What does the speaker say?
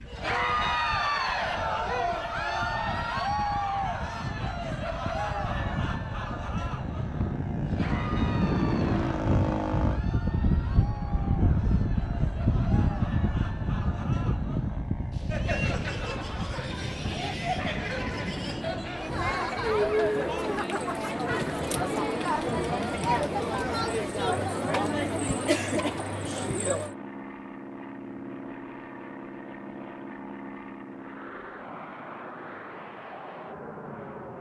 (no speech)